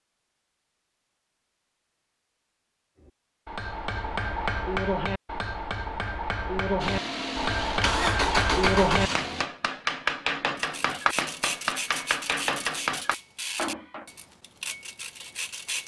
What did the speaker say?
(no speech)